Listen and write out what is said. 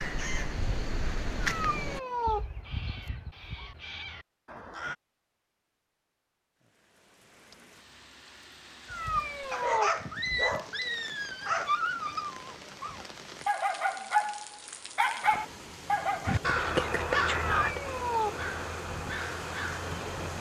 (no speech)